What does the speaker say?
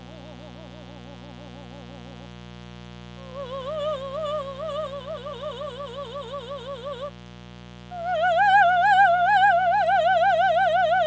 (no speech)